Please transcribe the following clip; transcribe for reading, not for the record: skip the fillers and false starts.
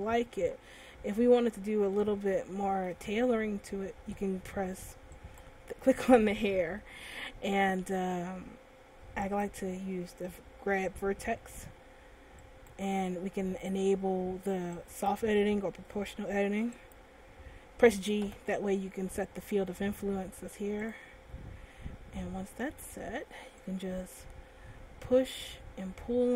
like it. If we wanted to do a little bit more tailoring to it, you can click on the hair, and I like to use the grab vertex, and we can enable the soft editing or proportional editing. Press G, that way you can set the field of influence that's here, and once that's set, you can just push and pull